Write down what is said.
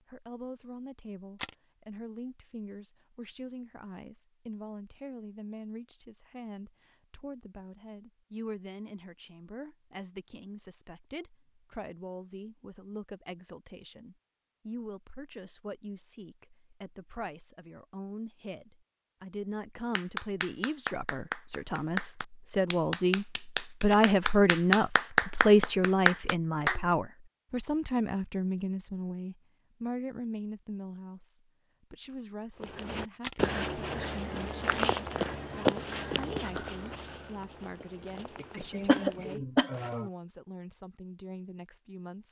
Her elbows were on the table, and her linked fingers were shielding her eyes. Involuntarily, the man reached his hand toward the bowed head. "You were then in her chamber, as the king suspected?" cried Wolsey with a look of exultation. "You will purchase what you seek at the price of your own head." "I did not come to play the eavesdropper, Sir Thomas," said Wolsey, "but I have heard enough to place your life in my power." For some time after McGinnis went away, Margaret remained at the mill house, but she was restless and unhappy in the position in which she found herself. "Oh, it's funny, I think," laughed Margaret again, as she turned away. We were the ones that learned something during the next few months.